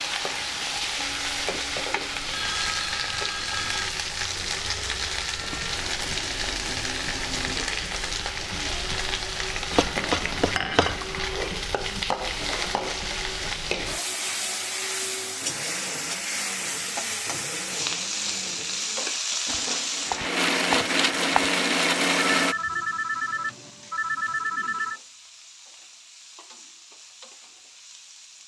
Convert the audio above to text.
(no speech)